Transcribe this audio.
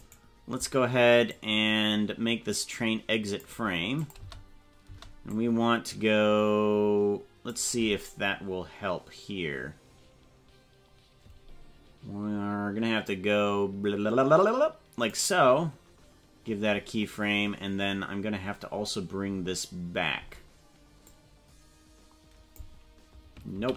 let's go ahead and make this train exit frame. And we want to go, let's see if that will help here. We're going to have to go blah, blah, blah, blah, blah, like so. Give that a keyframe, and then I'm going to have to also bring this back. Nope.